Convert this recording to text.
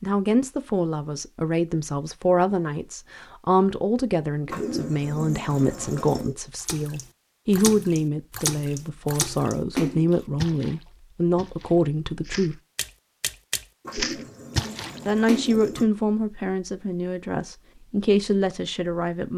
Now against the four lovers arrayed themselves 4 other knights, armed all together in coats of mail and helmets and gauntlets of steel. He who would name it the Lay of the Four Sorrows would name it wrongly, and not according to the truth. That night she wrote to inform her parents of her new address, in case a letter should arrive at